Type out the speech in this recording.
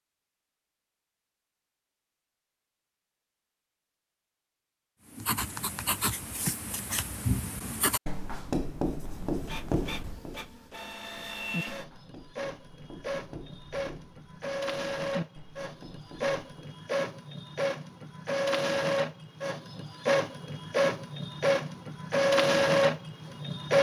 (no speech)